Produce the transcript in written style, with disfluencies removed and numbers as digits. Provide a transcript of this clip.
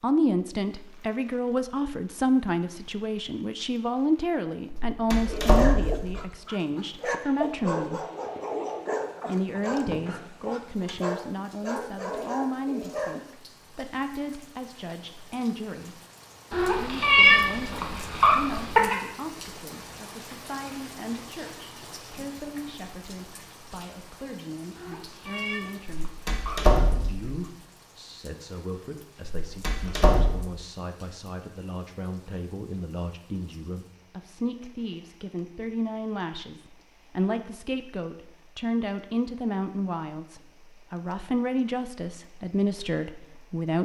On the instant, every girl was offered some kind of situation which she voluntarily and almost immediately exchanged for matrimony. In the early days, gold commissioners not only settled all mining disputes, but acted as judge and jury. Under the auspices of the society and the church, carefully shepherded by a clergyman and stern matron. You, said Sir Wilfrid, as they seated themselves almost side by side at the large round table in the large dingy room, of sneak thieves given 39 lashes, and like the scapegoat, turned out into the mountain wilds, a rough and ready justice administered without